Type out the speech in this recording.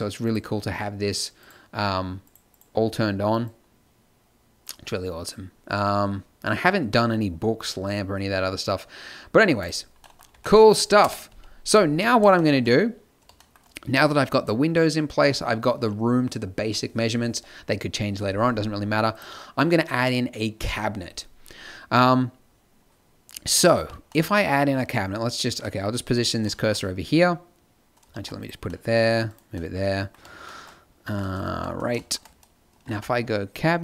So it's really cool to have this all turned on. It's really awesome. And I haven't done any books, lamp, or any of that other stuff. But anyways, cool stuff. So now what I'm going to do, now that I've got the windows in place, I've got the room to the basic measurements. They could change later on, doesn't really matter. I'm going to add in a cabinet. So if I add in a cabinet, let's just, okay, I'll just position this cursor over here. Actually, let me just put it there, move it there. Right. Now if I go cabinet,